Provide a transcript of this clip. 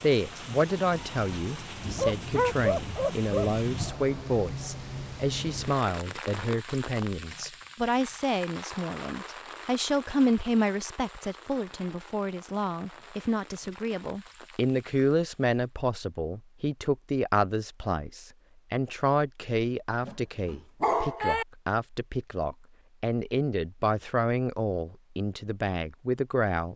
"There, what did I tell you?" said Katrine, in a low, sweet voice, as she smiled at her companions. "But I say, Miss Moreland, I shall come and pay my respects at Fullerton before it is long, if not disagreeable." In the coolest manner possible he took the other's place, and tried key after key, picklock after picklock, and ended by throwing all into the bag with a growl.